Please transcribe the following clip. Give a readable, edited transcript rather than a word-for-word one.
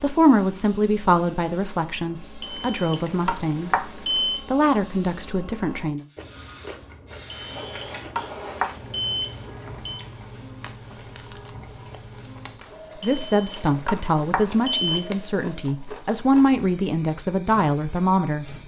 The former would simply be followed by the reflection, a drove of mustangs. The latter conducts to a different train. This Zeb Stump could tell with as much ease and certainty as one might read the index of a dial or thermometer.